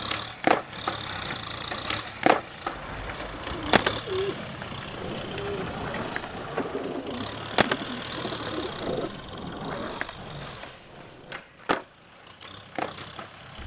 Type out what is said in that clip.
(no speech)